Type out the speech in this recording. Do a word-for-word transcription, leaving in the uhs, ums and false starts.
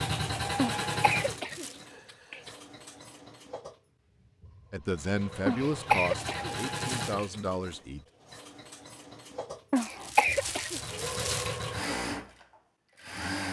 At the then fabulous cost of eighteen thousand dollars each.